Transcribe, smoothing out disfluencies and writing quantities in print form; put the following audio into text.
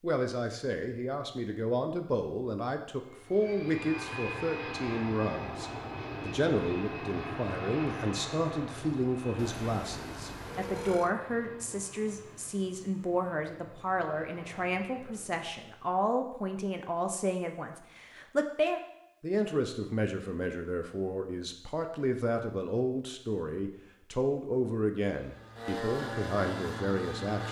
Well, as I say, he asked me to go on to bowl, and I took 4 wickets for 13 runs. The General looked inquiring and started feeling for his glasses. At the door, her sisters seized and bore her to the parlor in a triumphal procession, all pointing and all saying at once, "Look there!" The interest of Measure for Measure, therefore, is partly that of an old story told over again. People, behind their various actions,